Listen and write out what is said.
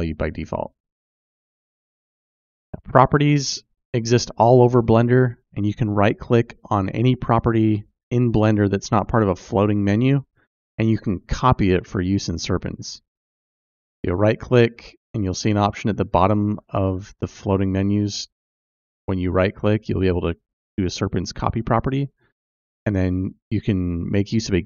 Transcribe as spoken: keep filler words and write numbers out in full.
by default. Now, properties exist all over Blender, and you can right click on any property in Blender that's not part of a floating menu, and you can copy it for use in Serpens. You'll right click and you'll see an option at the bottom of the floating menus. When you right click, you'll be able to do a Serpens copy property, and then you can make use of a